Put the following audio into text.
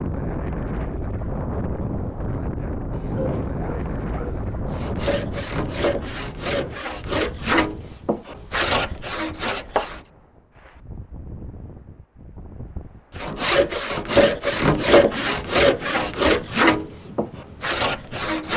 (no speech)